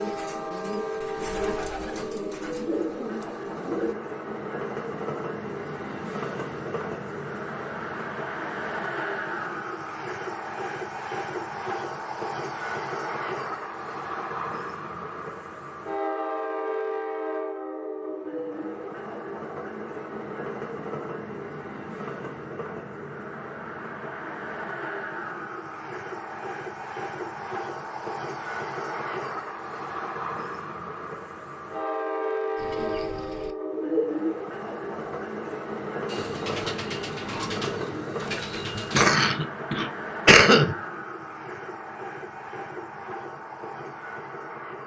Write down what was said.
(no speech)